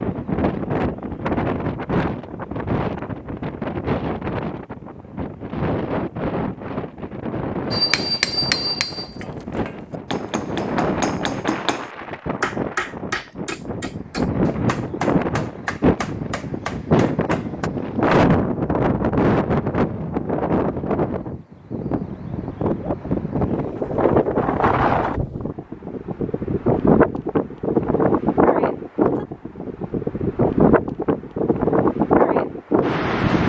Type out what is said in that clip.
Right.